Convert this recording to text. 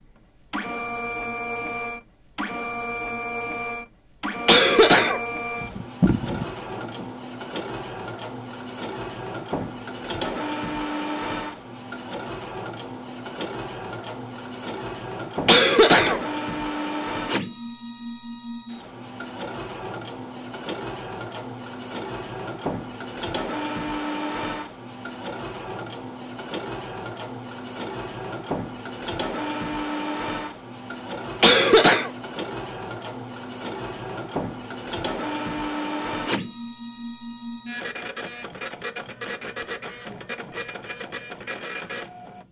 (no speech)